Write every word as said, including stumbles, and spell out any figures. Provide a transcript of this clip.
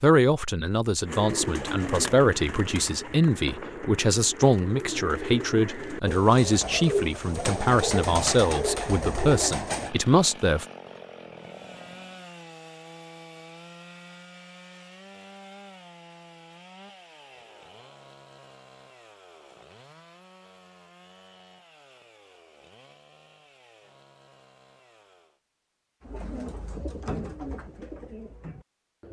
Very often another's advancement and prosperity produces envy, which has a strong mixture of hatred and arises chiefly from the comparison of ourselves with the person. It must therefore